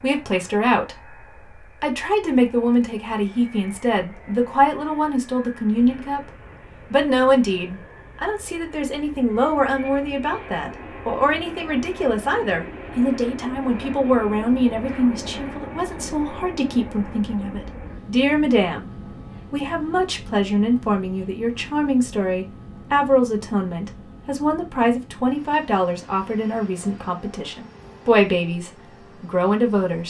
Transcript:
We had placed her out. I tried to make the woman take Hattie Heaphy instead, the quiet little one who stole the communion cup. But no, indeed. I don't see that there's anything low or unworthy about that, or anything ridiculous either. In the daytime, when people were around me and everything was cheerful, it wasn't so hard to keep from thinking of it. Dear Madame, we have much pleasure in informing you that your charming story, Averil's Atonement, has won the prize of $25 offered in our recent competition. Boy babies, grow into voters.